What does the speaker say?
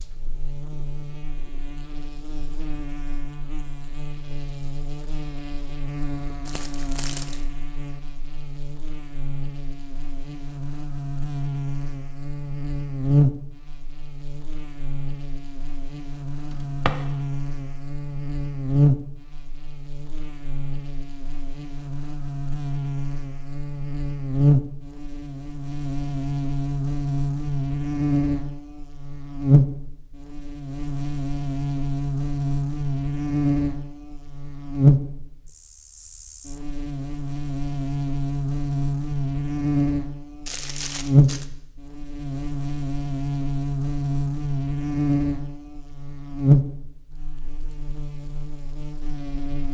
(no speech)